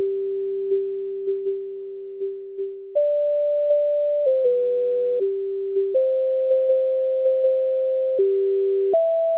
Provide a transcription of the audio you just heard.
(no speech)